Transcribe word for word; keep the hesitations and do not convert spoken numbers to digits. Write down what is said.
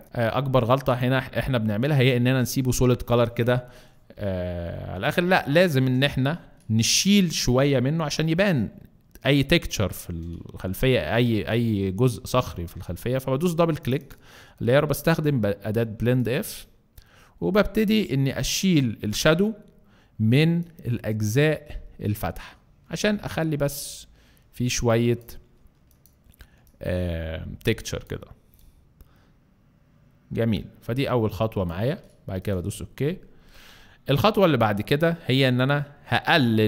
اكبر غلطه هنا احنا بنعملها هي اننا نسيبه سوليد كلر كده آه على الاخر. لا، لازم ان احنا نشيل شويه منه عشان يبان اي تكتشر في الخلفيه، اي اي جزء صخري في الخلفيه. فبدوس دبل كليك لاير، بستخدم اداه بلند اف، وببتدي اني اشيل الشادو من الاجزاء الفاتحه عشان اخلي بس في شويه آه تكتشر كده. جميل. فدي اول خطوه معايا. بعد كده بدوس اوكي. الخطوه اللي بعد كده هي ان انا هقلل